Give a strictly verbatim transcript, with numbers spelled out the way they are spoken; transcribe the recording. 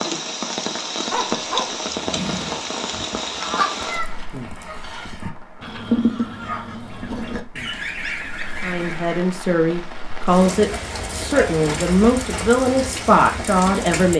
Hindhead in Surrey calls it certainly the most villainous spot God ever made.